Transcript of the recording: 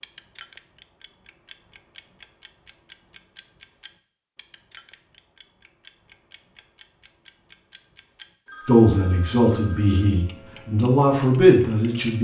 Exalted be he, and Allah forbid that it should be